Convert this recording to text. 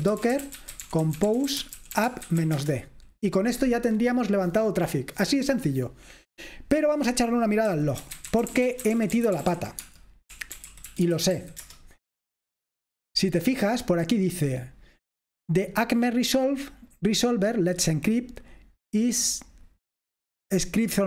docker compose app-d. Y con esto ya tendríamos levantado Traffic. Así de sencillo. Pero vamos a echarle una mirada al log, porque he metido la pata. Y lo sé. Si te fijas, por aquí dice The Acme Resolver Let's Encrypt is script